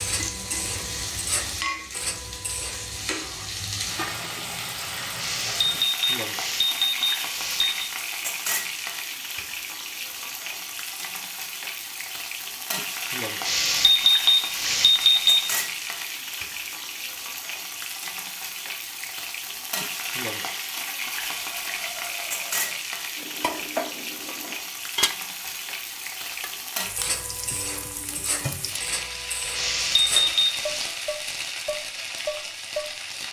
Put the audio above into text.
(no speech)